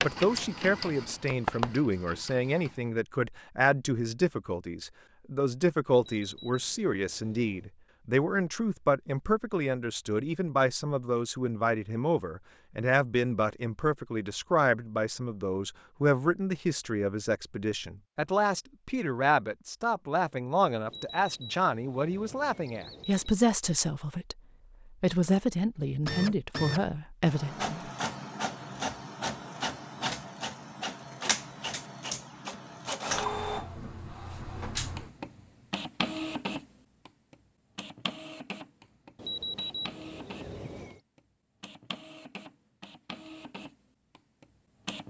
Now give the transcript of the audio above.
But though she carefully abstained from doing or saying anything that could add to his difficulties, those difficulties were serious indeed. They were in truth but imperfectly understood even by some of those who invited him over, and have been but imperfectly described by some of those who have written the history of his expedition. At last Peter Rabbit stopped laughing long enough to ask Johnny what he was laughing at. He has possessed herself of it. It was evidently intended for her, evidently.